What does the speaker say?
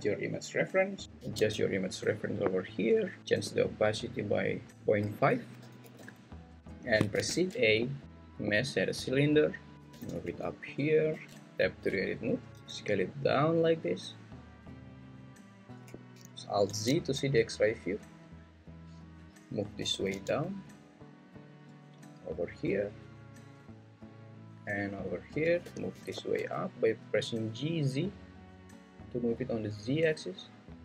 your image reference. Adjust your image reference over here. Change the opacity by 0.5 and press Shift A. Mesh at a cylinder. Move it up here. Tap to edit mode. Scale it down like this. Alt Z to see the X-ray view. Move this way down. Over here. And over here. Move this way up by pressing GZ to move it on the Z axis.